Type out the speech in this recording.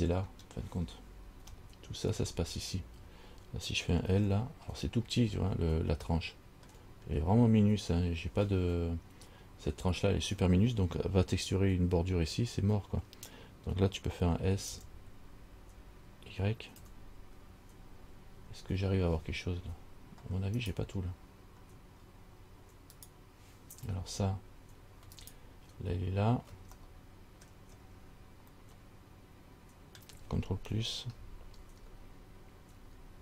c'est là, en fin de compte. Tout ça, ça se passe ici. Là, si je fais un L là, alors c'est tout petit, tu vois, la tranche. Elle est vraiment minus, hein, j'ai pas de... Cette tranche là, elle est super minus, donc elle va texturer une bordure ici, c'est mort, quoi. Donc là, tu peux faire un S, Y. Est-ce que j'arrive à avoir quelque chose là? À mon avis, j'ai pas tout là. Alors ça, là il est là. CTRL+.